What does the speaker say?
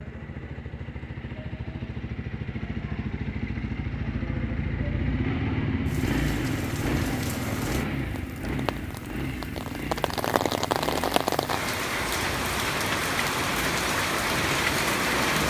(no speech)